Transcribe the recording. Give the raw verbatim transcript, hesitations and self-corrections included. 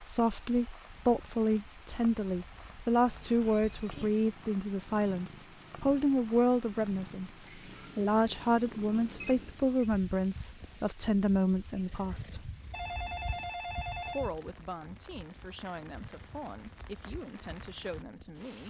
Softly, thoughtfully, tenderly, the last two words were breathed into the silence, holding a world of reminiscence, a large hearted woman's faithful remembrance of tender moments in the past. Quarrel with Ban Tin for showing them to Fawn, if you intend to show them to me.